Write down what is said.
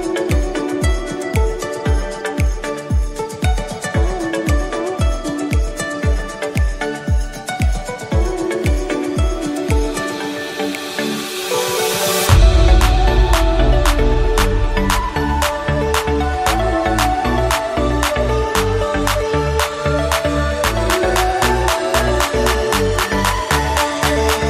(no speech)